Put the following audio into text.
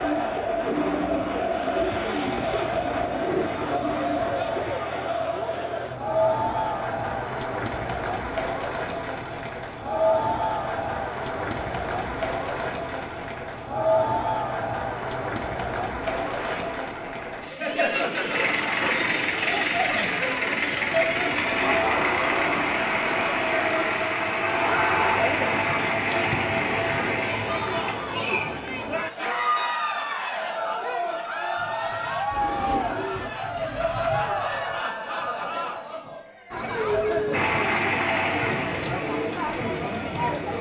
(no speech)